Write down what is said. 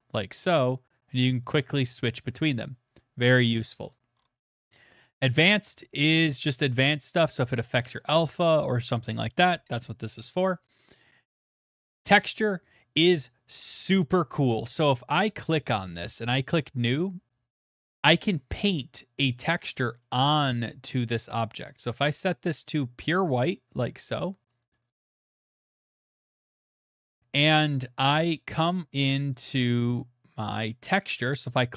like so, and you can quickly switch between them. Very useful. Advanced is just advanced stuff. So if it affects your alpha or something like that, that's what this is for. Texture is super cool. So if I click on this and I click new, I can paint a texture on to this object. So if I set this to pure white, like so, and I come into my texture. So if I